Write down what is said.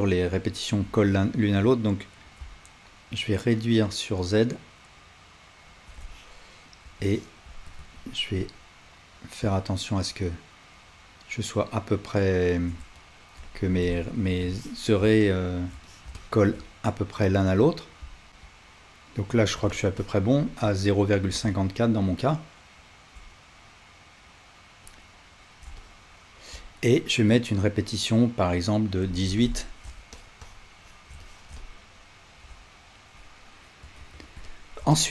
les répétitions collent l'une à l'autre, donc je vais réduire sur Z et je vais faire attention à ce que je sois à peu près, que mes arrêts collent à peu près l'un à l'autre. Donc là je crois que je suis à peu près bon, à 0,54 dans mon cas. Et je vais mettre une répétition par exemple de 18. Ensuite,